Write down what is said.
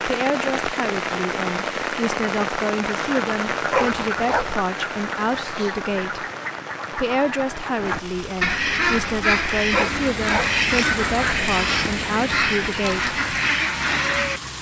The air dressed hurriedly, and, instead of going to see them, went to the back porch and out through the gate. The air dressed hurriedly, and, instead of going to see them, went to the back porch and out through the gate.